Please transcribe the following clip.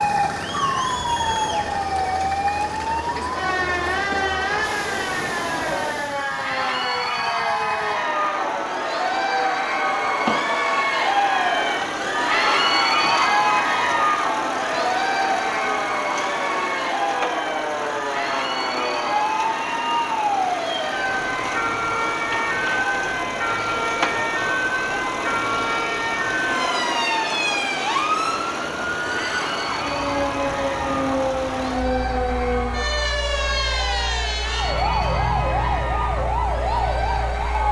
(no speech)